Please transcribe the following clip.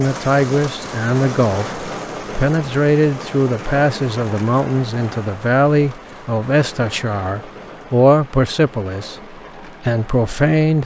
The Tigris and the Gulf, penetrated through the passes of the mountains into the valley of Estachar or Persepolis, and profaned